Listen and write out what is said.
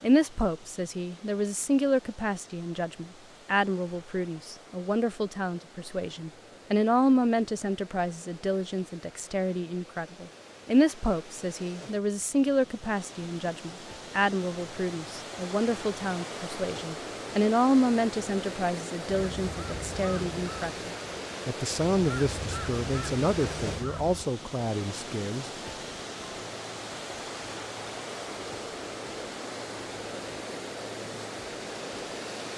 "In this Pope," says he, "there was a singular capacity in judgment, admirable prudence, a wonderful talent of persuasion, and in all momentous enterprises a diligence and dexterity incredible. In this Pope," says he, "there was a singular capacity in judgment, admirable prudence, a wonderful talent of persuasion, and in all momentous enterprises a diligence and dexterity incredible." At the sound of this disturbance, another figure, also clad in skins,